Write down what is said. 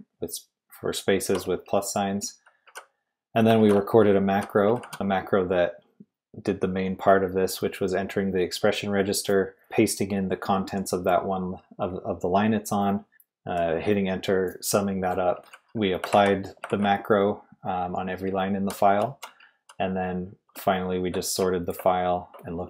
for spaces with plus signs. And then we recorded a macro that did the main part of this, which was entering the expression register, pasting in the contents of that one of the line it's on, hitting enter, summing that up. We applied the macro on every line in the file, and then finally we just sorted the file and looked